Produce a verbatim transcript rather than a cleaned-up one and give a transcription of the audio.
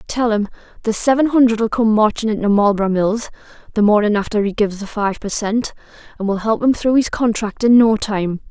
Tell him the seven hundred will come marching into Marlborough Mills the morning after he gives the five percent, and will help him through his contract in no time.